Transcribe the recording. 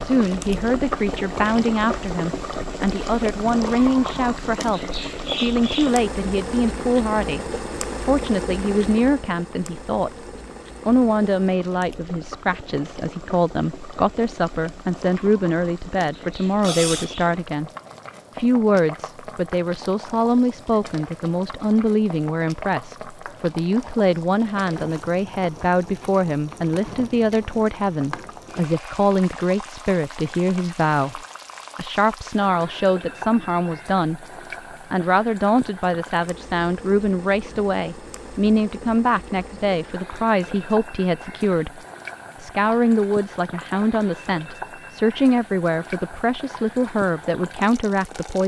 Soon he heard the creature bounding after him, and he uttered one ringing shout for help, feeling too late that he had been foolhardy. Fortunately, he was nearer camp than he thought. Onawandah made light of his scratches, as he called them, got their supper, and sent Reuben early to bed, for tomorrow they were to start again. Few words, but they were so solemnly spoken that the most unbelieving were impressed, for the youth laid one hand on the grey head bowed before him, and lifted the other toward heaven, as if calling the Great Spirit to hear his vow. A sharp snarl showed that some harm was done, and rather daunted by the savage sound, Reuben raced away, meaning to come back next day for the prize he hoped he had secured. Scouring the woods like a hound on the scent, searching everywhere for the precious little herb that would counteract the poison